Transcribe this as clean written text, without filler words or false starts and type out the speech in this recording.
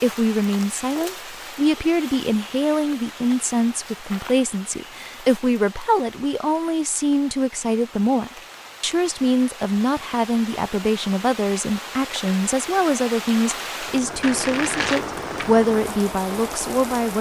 If we remain silent, we appear to be inhaling the incense with complacency. If we repel it, we only seem to excite it the more. Surest means of not having the approbation of others in actions as well as other things is to solicit it, whether it be by looks or by